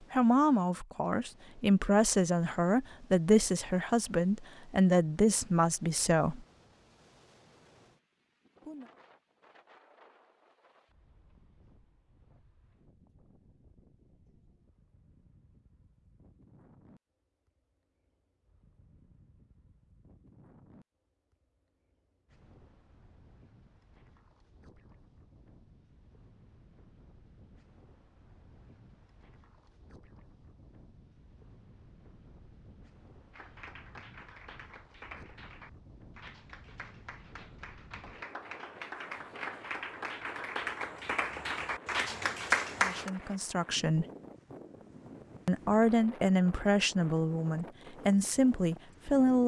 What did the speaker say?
Her mom, of course, impresses on her that this is her husband and that this must be so. Construction. An ardent and impressionable woman, and simply fell in